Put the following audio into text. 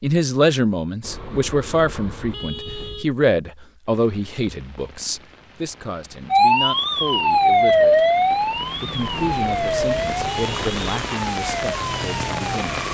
In his leisure moments, which were far from frequent, he read, although he hated books. This caused him to be not wholly illiterate. The conclusion of her sentence would have been lacking in respect towards the beginning.